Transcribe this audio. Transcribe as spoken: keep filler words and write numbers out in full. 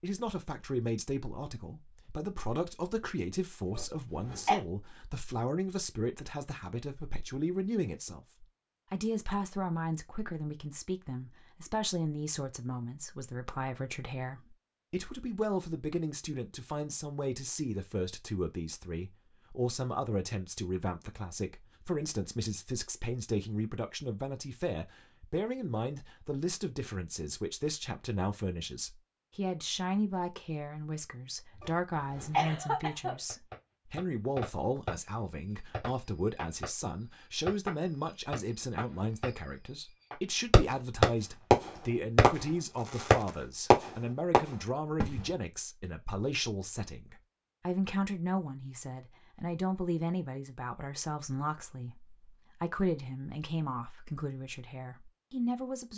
It is not a factory-made staple article, but the product of the creative force of one soul, the flowering of a spirit that has the habit of perpetually renewing itself. Ideas pass through our minds quicker than we can speak them, especially in these sorts of moments, was the reply of Richard Hare. It would be well for the beginning student to find some way to see the first two of these three, or some other attempts to revamp the classic. For instance, Missus Fisk's painstaking reproduction of Vanity Fair, bearing in mind the list of differences which this chapter now furnishes. He had shiny black hair and whiskers, dark eyes, and handsome features. Henry Walthall, as Alving, afterward as his son, shows the men much as Ibsen outlines their characters. It should be advertised, The Iniquities of the Fathers, an American drama of eugenics in a palatial setting. I've encountered no one, he said, and I don't believe anybody's about but ourselves and Locksley. I quitted him and came off, concluded Richard Hare. He never was